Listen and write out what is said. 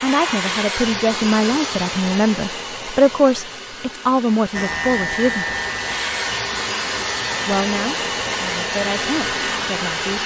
and I've never had a pretty dress in my life that I can remember. But of course, it's all the more to look forward to, isn't it?" "Well now, I'm afraid I can't," said Matthew.